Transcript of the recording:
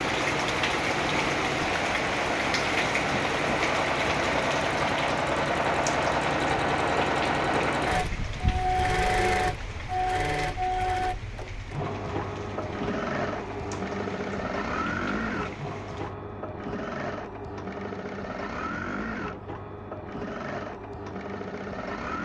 (no speech)